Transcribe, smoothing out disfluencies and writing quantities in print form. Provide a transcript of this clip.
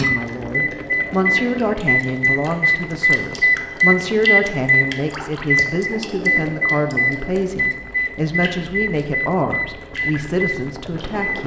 my lord. Monsieur d'Artagnan belongs to the service. Monsieur d'Artagnan makes it his business to defend the cardinal who pays him, as much as we make it ours, we citizens, to attack him.